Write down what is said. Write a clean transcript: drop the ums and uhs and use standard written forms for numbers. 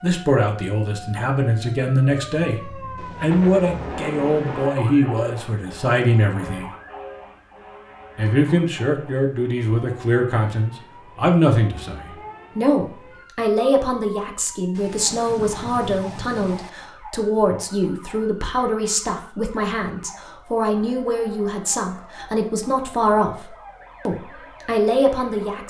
This brought out the oldest inhabitants again the next day. And what a gay old boy he was for deciding everything. If you can shirk your duties with a clear conscience, I've nothing to say. No, I lay upon the yak skin where the snow was harder tunneled towards you through the powdery stuff with my hands, for I knew where you had sunk, and it was not far off. Oh, I lay upon the yak